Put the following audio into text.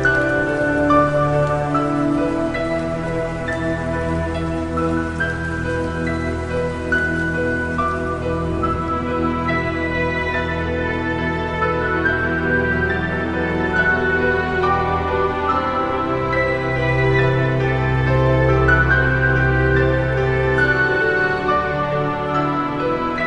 (no speech)